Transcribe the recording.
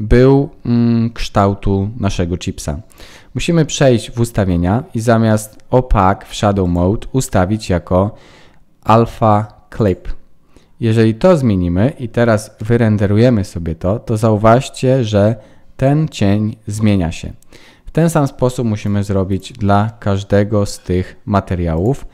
był kształtu naszego chipsa. Musimy przejść w ustawienia i zamiast Opaque w Shadow Mode ustawić jako Alpha Clip. Jeżeli to zmienimy i teraz wyrenderujemy sobie to zauważcie, że ten cień zmienia się. W ten sam sposób musimy zrobić dla każdego z tych materiałów.